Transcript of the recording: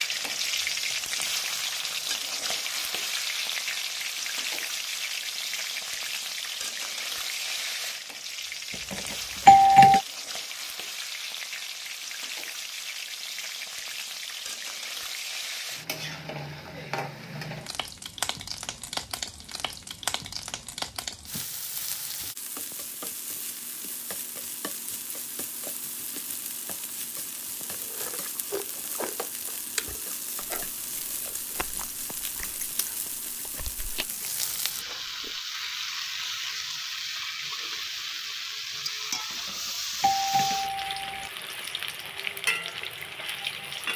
(no speech)